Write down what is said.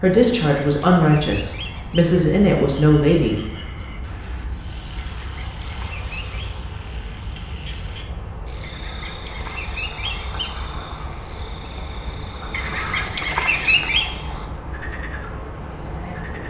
Her discharge was unrighteous. Mrs. Innitt was no lady.